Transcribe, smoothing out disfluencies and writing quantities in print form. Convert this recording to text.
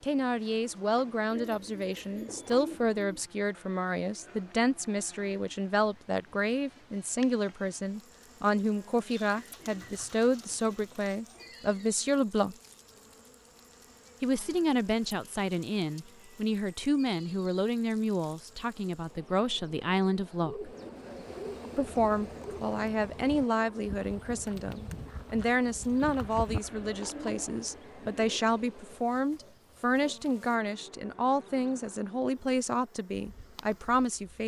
Thénardier's well-grounded observation still further obscured for Marius the dense mystery which enveloped that grave and singular person on whom Courfeyrac had bestowed the sobriquet of Monsieur Leblanc. He was sitting on a bench outside an inn when he heard two men who were loading their mules talking about the Gros of the island of Loc. Perform while I have any livelihood in Christendom, and there is none of all these religious places, but they shall be performed, furnished and garnished in all things as an holy place ought to be. I promise you faith.